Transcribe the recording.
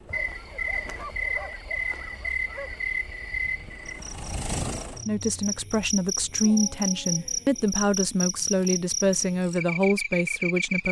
Noticed an expression of extreme tension, amid the powder smoke slowly dispersing over the whole space through which Napoleon